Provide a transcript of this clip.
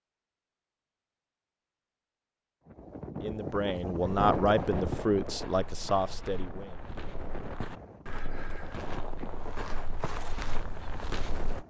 in the brain will not ripen the fruits like a soft steady wind.